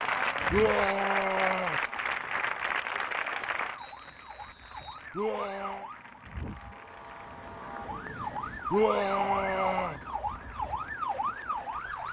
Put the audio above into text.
Whoa!